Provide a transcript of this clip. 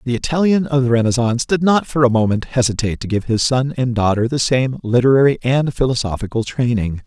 The Italian of the Renaissance did not for a moment hesitate to give his son and daughter the same literary and philosophical training.